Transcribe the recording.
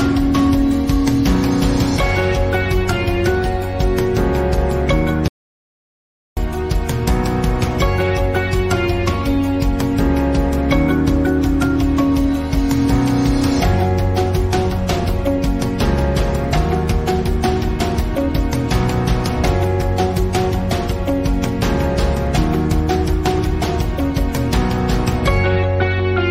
(no speech)